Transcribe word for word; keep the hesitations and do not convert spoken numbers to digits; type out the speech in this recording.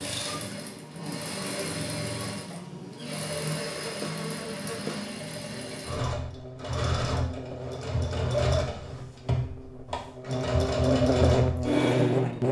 (no speech)